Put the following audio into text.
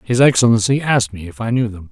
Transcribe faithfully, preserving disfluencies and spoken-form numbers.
His Excellency asked me if I knew them.